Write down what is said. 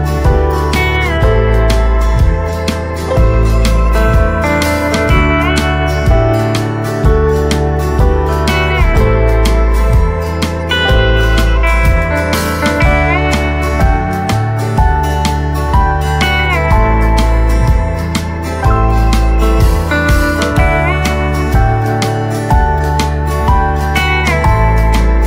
(no speech)